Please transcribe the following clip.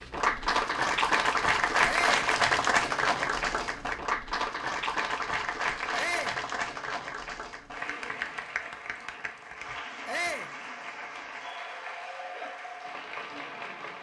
(no speech)